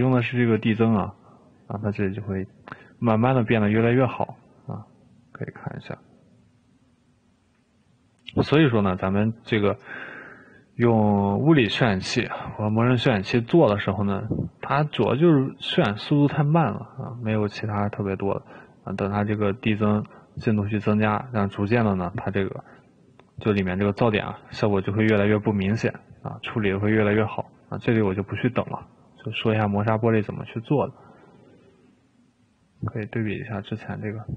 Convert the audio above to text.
用的是这个递增啊，它这里就会慢慢的变得越来越好啊，可以看一下。所以说呢，咱们这个用物理渲染器和模人渲染器做的时候呢，它主要就是渲染速度太慢了啊，没有其他特别多的啊。等它这个递增进度去增加，然后逐渐的呢，它这个就里面这个噪点啊，效果就会越来越不明显啊，处理的会越来越好啊。这里我就不去等了，就说一下磨砂玻璃怎么去做的，可以对比一下之前这个。